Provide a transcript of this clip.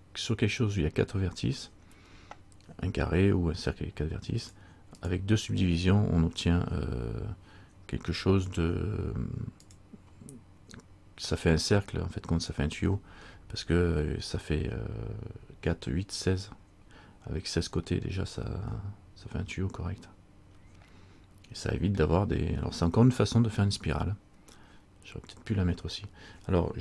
sur quelque chose où il y a 4 vertices, un carré ou un cercle avec 4 vertices, avec 2 subdivisions, on obtient quelque chose de... Ça fait un cercle, en fait, compte ça fait un tuyau, parce que ça fait 4, 8, 16. Avec 16 côtés, déjà, ça fait un tuyau correct. Et ça évite d'avoir des... Alors, c'est encore une façon de faire une spirale. J'aurais peut-être pu la mettre aussi. Alors,